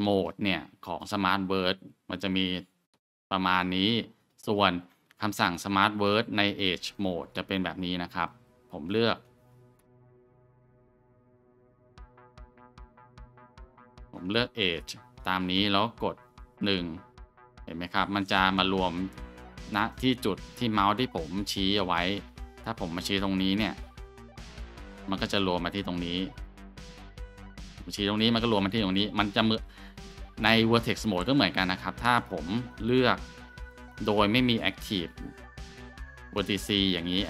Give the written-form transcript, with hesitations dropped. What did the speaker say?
โหมดเนี่ยของ Smart Word มันจะมีประมาณนี้ส่วนคำสั่ง Smart Word ใน Edge Mode จะเป็นแบบนี้นะครับผมเลือกEdge ตามนี้แล้วกด1เห็นไหมครับมันจะมารวมณที่จุดที่เมาส์ที่ผมชี้เอาไว้ถ้าผมมาชี้ตรงนี้เนี่ยมันก็จะรวมมาที่ตรงนี้ชี้ตรงนี้มันก็รวมมาที่ตรงนี้มันจะใน Vertex Mode ก็เหมือนกันนะครับถ้าผมเลือกโดยไม่มี Active Vertices อย่างนี้